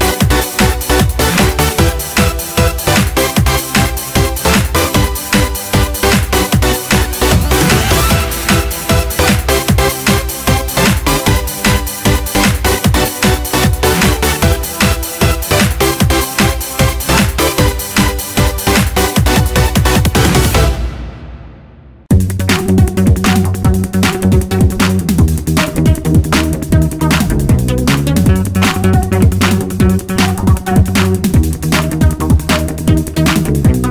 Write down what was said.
(no speech)